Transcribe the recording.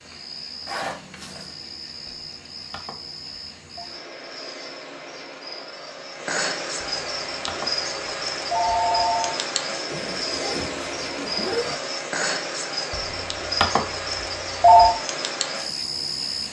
(no speech)